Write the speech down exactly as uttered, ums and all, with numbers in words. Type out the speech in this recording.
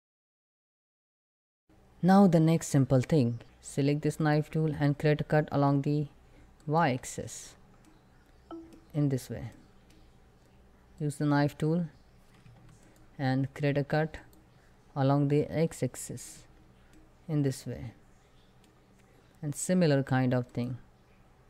Now the next simple thing, select this knife tool and create a cut along the y-axis in this way. Use the knife tool and create a cut along the x-axis in this way, and similar kind of thing